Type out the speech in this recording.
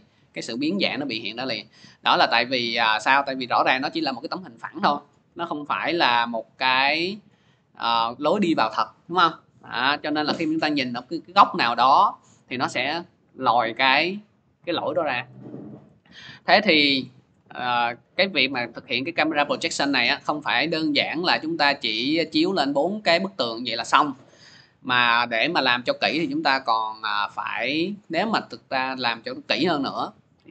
cái sự biến dạng nó bị hiện ra liền. Đó là tại vì sao? Tại vì rõ ràng nó chỉ là một cái tấm hình phẳng thôi, nó không phải là một cái lối đi vào thật, đúng không? Cho nên là khi chúng ta nhìn ở cái góc nào đó thì nó sẽ lòi cái lỗi đó ra. Thế thì cái việc mà thực hiện cái camera projection này không phải đơn giản là chúng ta chỉ chiếu lên 4 cái bức tường vậy là xong, mà để mà làm cho kỹ thì chúng ta còn phải, nếu mà thực ra làm cho kỹ hơn nữa